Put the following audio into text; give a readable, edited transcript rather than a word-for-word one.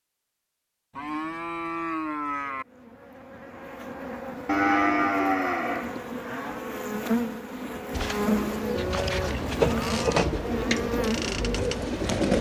(no speech)